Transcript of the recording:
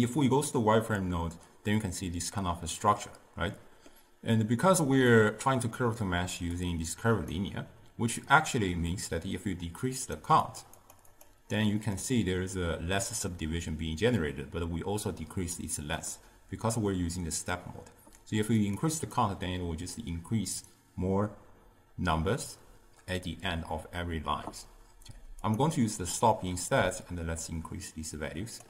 If we go to the wireframe node, then you can see this kind of a structure, right? And because we're trying to curve to mesh using this curvilinear, which actually means that if you decrease the count, then you can see there's a less subdivision being generated, but we also decrease its length because we're using the step mode. So if we increase the count, then it will just increase more numbers at the end of every line. Okay. I'm going to use the stop instead, and let's increase these values.